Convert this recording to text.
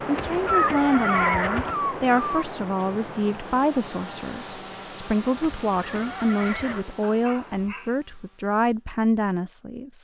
When strangers land on the islands, they are first of all received by the sorcerers, sprinkled with water, anointed with oil, and girt with dried pandanus leaves.